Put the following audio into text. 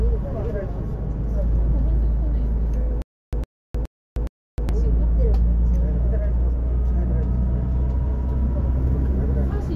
(no speech)